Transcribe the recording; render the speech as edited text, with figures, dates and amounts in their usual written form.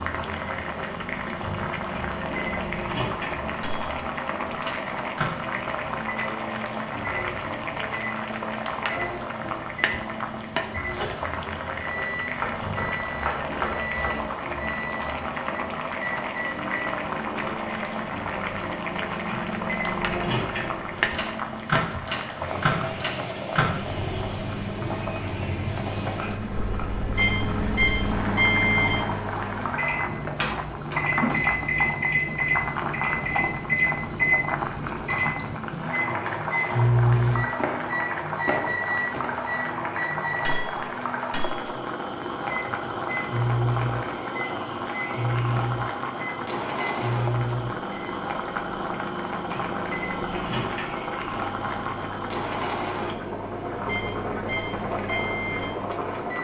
(no speech)